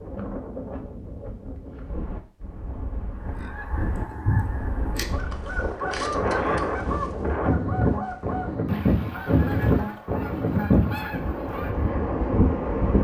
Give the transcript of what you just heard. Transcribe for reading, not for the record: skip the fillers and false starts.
(no speech)